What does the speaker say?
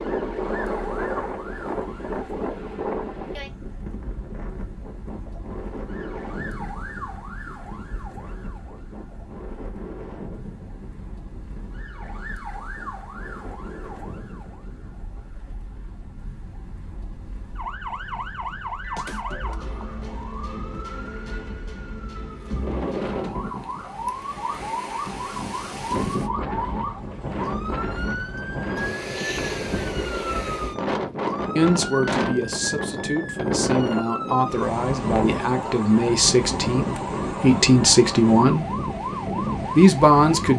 Were to be a substitute for the same amount authorized by the Act of May 16, 1861. These bonds could